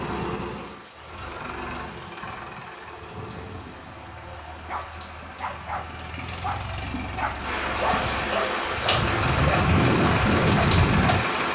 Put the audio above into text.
(no speech)